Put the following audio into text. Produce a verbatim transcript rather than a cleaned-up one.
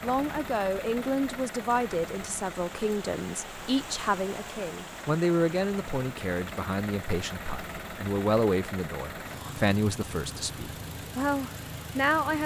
Long ago, England was divided into several kingdoms, each having a king. When they were again in the pony carriage behind the impatient Puck, and were well away from the door, Fanny was the first to speak. Well, now I have